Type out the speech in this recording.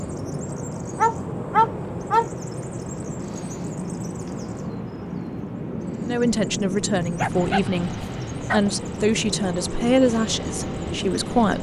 No intention of returning before evening, and though she turned as pale as ashes, she was quiet